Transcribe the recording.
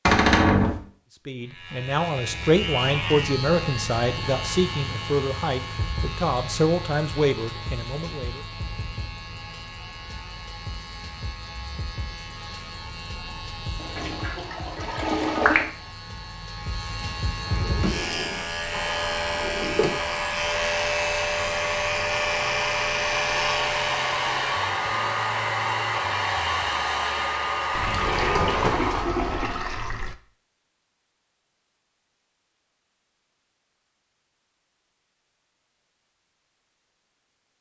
speed and now on a straight line towards the American side without seeking a further height. The Taube several times wavered, and a moment later